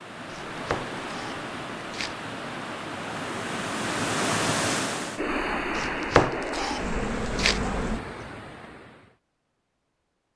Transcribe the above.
(no speech)